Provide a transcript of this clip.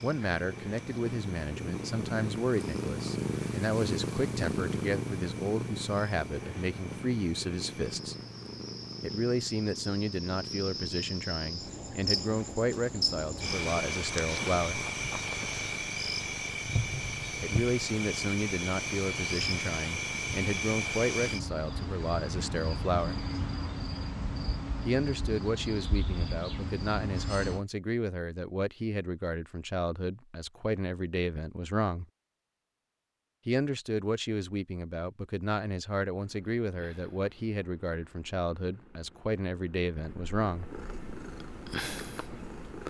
One matter connected with his management sometimes worried Nicholas, and that was his quick temper together with his old hussar habit of making free use of his fists. It really seemed that Sonia did not feel her position trying, and had grown quite reconciled to her lot as a sterile flower. He understood what she was weeping about, but could not in his heart at once agree with her that what he had regarded from childhood as quite an everyday event was wrong. He understood what she was weeping about, but could not in his heart at once agree with her that what he had regarded from childhood as quite an everyday event was wrong.